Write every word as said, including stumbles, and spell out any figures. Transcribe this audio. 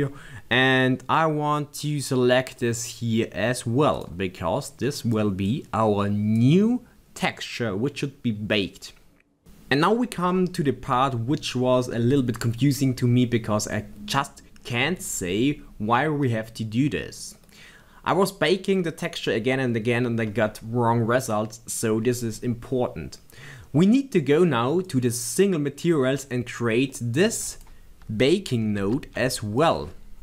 and I want to select this here as well, because this will be our new texture which should be baked. And now we come to the part which was a little bit confusing to me, because I just can't say why we have to do this. I was baking the texture again and again and I got wrong results, so this is important. We need to go now to the single materials and create this baking node as well.